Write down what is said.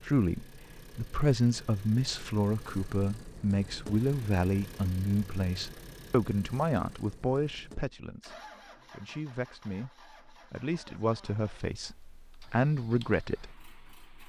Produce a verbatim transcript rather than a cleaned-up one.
Truly, the presence of Miss Flora Cooper makes Willow Valley a new place. Spoken to my aunt with boyish petulance. When she vexed me, at least it was to her face, and regret it.